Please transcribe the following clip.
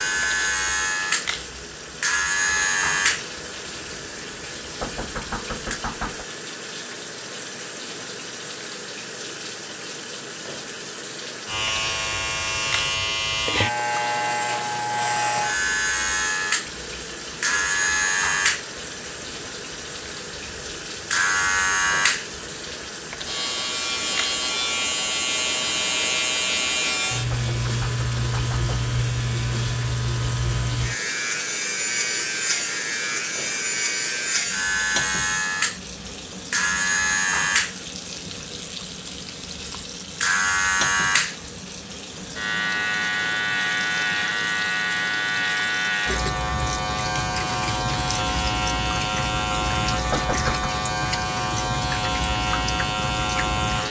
(no speech)